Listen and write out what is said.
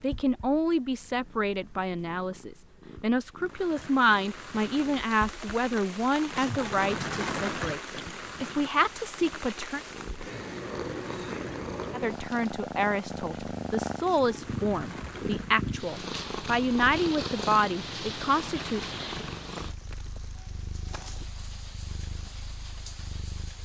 They can only be separated by analysis, and a scrupulous mind might even ask whether one has the right to separate them. If we had to seek paternity, we'd rather turn to Aristotle. The soul is form, the actual. By uniting with the body, it constitutes